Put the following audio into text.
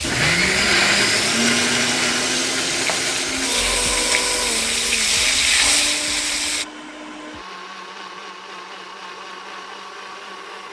(no speech)